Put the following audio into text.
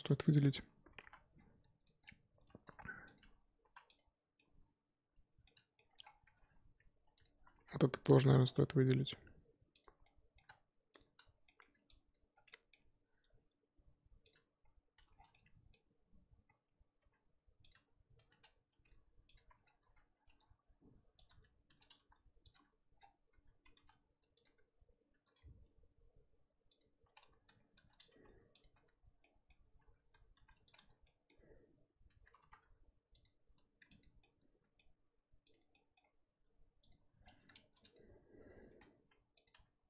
стоит выделить. Вот это тоже, наверное, стоит выделить.